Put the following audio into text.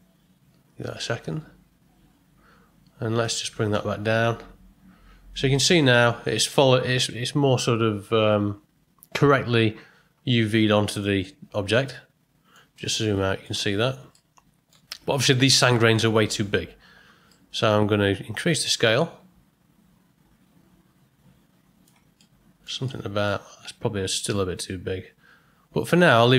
Give that a second. And let's just bring that back down. So you can see now it's more sort of correctly UV'd onto the object. Just zoom out, you can see that. But obviously these sand grains are way too big. So I'm going to increase the scale. Something about, it's probably still a bit too big. But for now, I'll leave